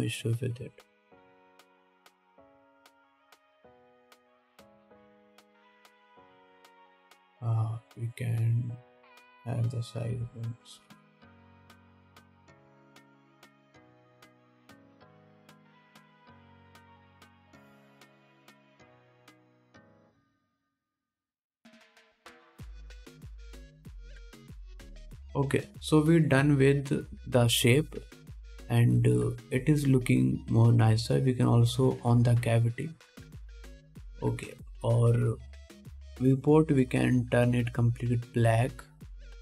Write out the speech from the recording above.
issue with it. We can have the size ones. Okay, so we're done with the shape and it is looking more nicer. We can also on the cavity. Okay, or viewport we can turn it completely black